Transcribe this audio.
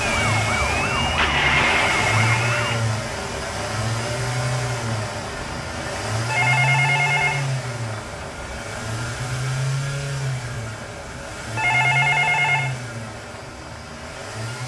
(no speech)